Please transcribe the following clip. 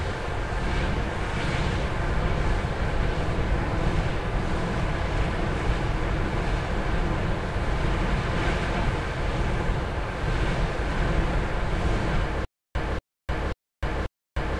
(no speech)